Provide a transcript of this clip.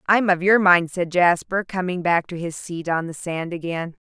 "I'm of your mind," said Jasper, coming back to his seat on the sand again.